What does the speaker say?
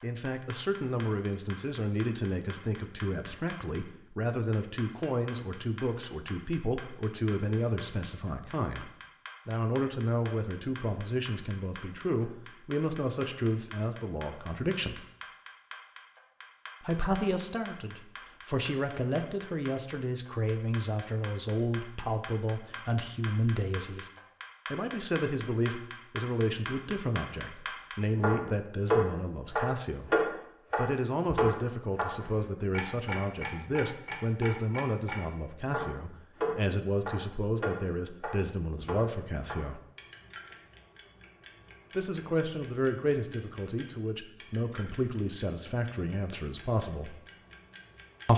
In fact, a certain number of instances are needed to make us think of two abstractly, rather than of two coins, or two books, or two people, or two of any other specified kind. Now, in order to know whether two propositions can both be true, we must know such truths as the law of contradiction. Hypatia started, for she recollected her yesterday's cravings after those old, palpable, and human deities. It might be said that his belief is in relation to a different object, namely that Desdemona loves Cassio. But it is almost as difficult to suppose that there is such an object as this when Desdemona does not love Cassio, as it was to suppose that there is Desdemona's love for Cassio. This is a question of the very greatest difficulty to which no completely satisfactory answer is possible.